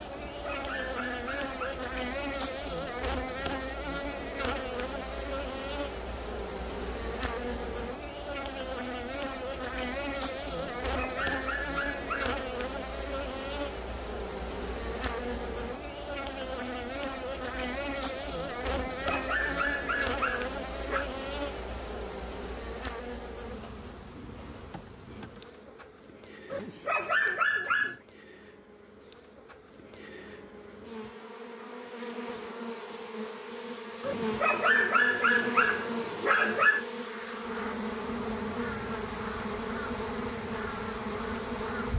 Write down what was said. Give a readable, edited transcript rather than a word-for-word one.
(no speech)